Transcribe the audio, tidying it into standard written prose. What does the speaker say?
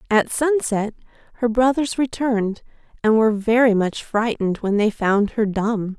At sunset, her brothers returned and were very much frightened when they found her dumb.